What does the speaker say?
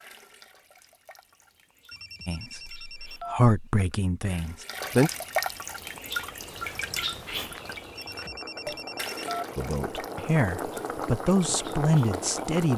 Heartbreaking things. Then the boat. Here, but those splendid, steady